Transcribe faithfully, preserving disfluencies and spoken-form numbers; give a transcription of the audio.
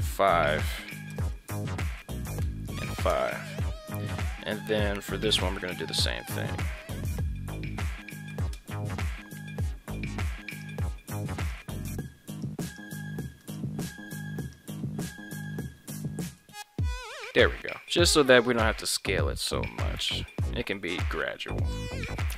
five, and five. And then for this one, we're going to do the same thing. There we go. Just so that we don't have to scale it so much. It can be gradual.